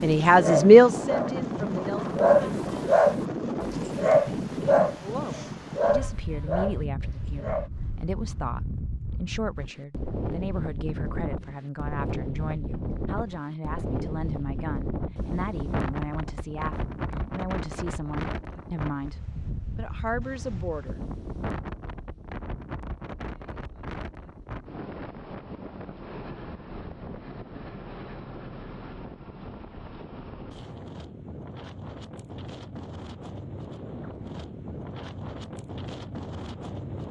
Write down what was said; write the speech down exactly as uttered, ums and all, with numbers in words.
And he has his meals sent in from the Delta. Whoa. He disappeared immediately after the funeral, and it was thought. In short, Richard, the neighborhood gave her credit for having gone after and joined you. Halajon had asked me to lend him my gun, and that evening when I went to see Athel, when I went to see someone, never mind. But it harbors a border.